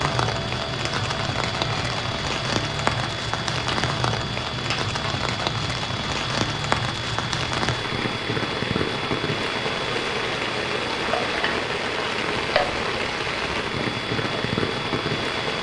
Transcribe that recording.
(no speech)